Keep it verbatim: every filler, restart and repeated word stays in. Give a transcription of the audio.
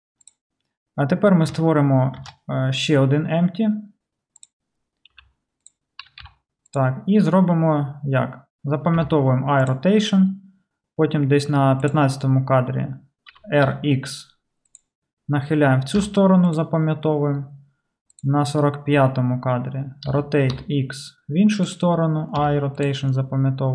А тепер ми створимо ще один empty. Так, і зробимо як? Запам'ятовуємо iRotation, потім десь на п'ятнадцятому кадрі ар ікс нахиляємо в цю сторону, запам'ятовуємо. На сорок п'ятому кадрі rotateX в іншу сторону, iRotation запам'ятовуємо.